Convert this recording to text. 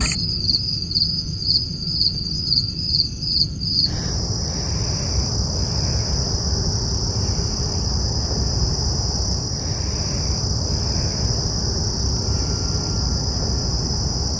(no speech)